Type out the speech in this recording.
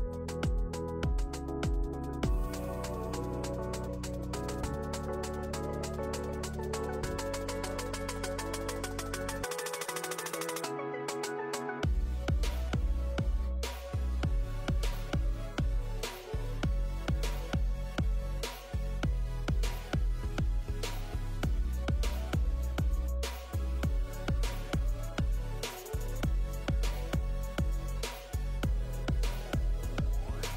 (no speech)